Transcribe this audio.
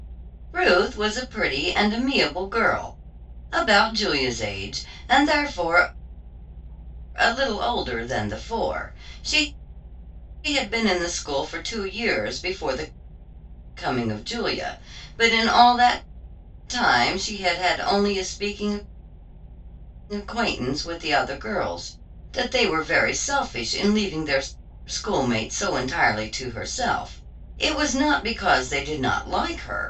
Ruth was a pretty and amiable girl, about Julia's age, and therefore a little older than the four. She had been in the school for 2 years before the coming of Julia, but in all that time she had had only a speaking acquaintance with the other girls. That they were very selfish in leaving their schoolmate so entirely to herself. It was not because they did not like her.